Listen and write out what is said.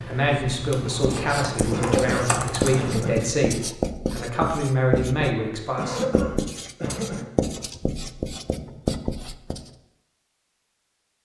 Imagine spilled the salt callously into the ground next week in the Dead Sea, and a couple who married in May would expire soon.